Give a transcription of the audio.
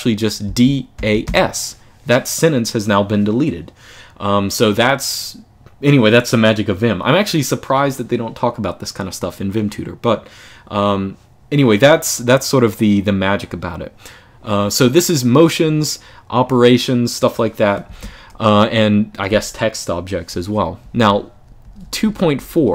actually just D-A-S. That sentence has now been deleted. So that's, anyway, that's the magic of Vim. I'm actually surprised that they don't talk about this kind of stuff in Vim Tutor, but anyway, that's sort of the magic about it. So this is motions, operations, stuff like that, and I guess text objects as well. Now, 2.4.